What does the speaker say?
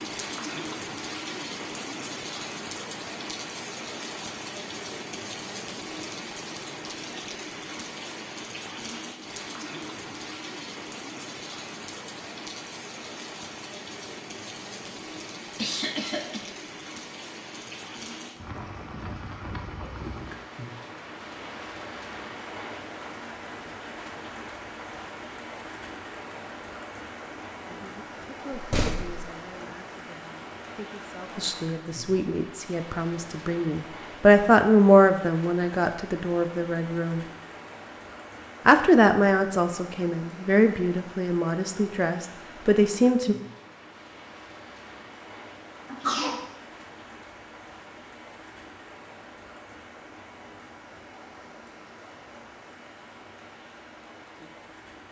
Selfishly of the sweetmeats he had promised to bring me, but I thought no more of them when I got to the door of the red room. After that my aunts also came in, very beautifully and modestly dressed, but they seemed to